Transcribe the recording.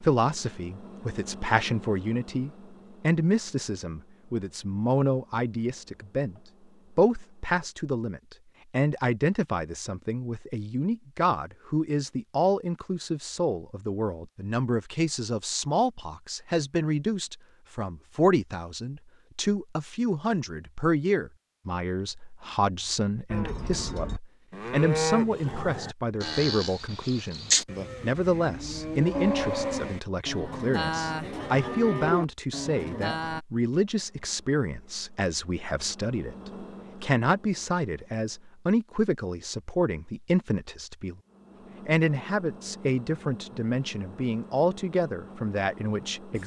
Philosophy, with its passion for unity, and mysticism, with its mono-ideistic bent, both pass to the limit and identify this something with a unique God who is the all-inclusive soul of the world. The number of cases of smallpox has been reduced from 40,000 to a few hundred per year. Myers, Hodgson, and Hislop, and am somewhat impressed by their favorable conclusions. Nevertheless, in the interests of intellectual clearness, I feel bound to say that religious experience, as we have studied it, cannot be cited as unequivocally supporting the infinitist belief, and inhabits a different dimension of being altogether from that in which